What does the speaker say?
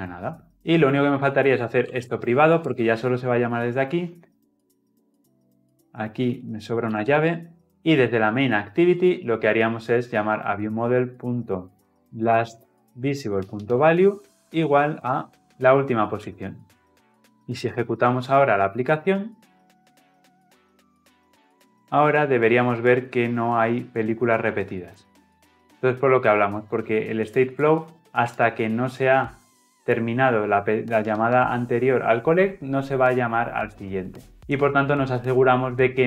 nada. Y lo único que me faltaría es hacer esto privado, porque ya solo se va a llamar desde aquí. Aquí me sobra una llave. Y desde la main activity lo que haríamos es llamar a viewModel.lastVisible.value igual a la última posición. Y si ejecutamos ahora la aplicación, ahora deberíamos ver que no hay películas repetidas. Entonces, por lo que hablamos, porque el stateflow, hasta que no se ha terminado la llamada anterior al collect, no se va a llamar al siguiente. Y por tanto nos aseguramos de que